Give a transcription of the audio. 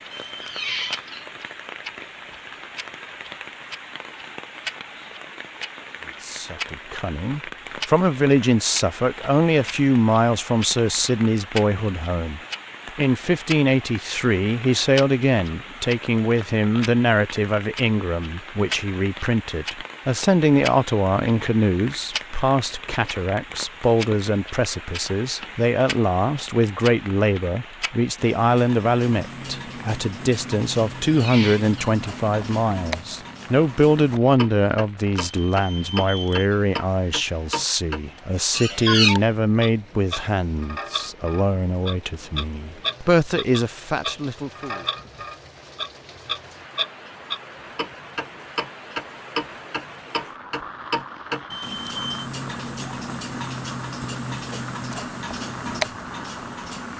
Subtle cunning. From a village in Suffolk, only a few miles from Sir Sidney's boyhood home. In 1583 he sailed again, taking with him the narrative of Ingram, which he reprinted. Ascending the Ottawa in canoes, past cataracts, boulders and precipices, they at last, with great labour, reached the island of Allumette, at a distance of 225 miles. No builded wonder of these lands my weary eyes shall see. A city never made with hands, alone awaiteth me. Bertha is a fat little fool.